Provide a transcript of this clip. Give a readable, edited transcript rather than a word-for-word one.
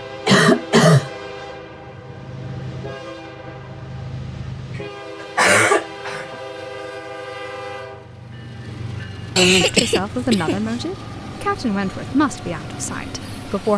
Yourself with another motive? Captain Wentworth must be out of sight before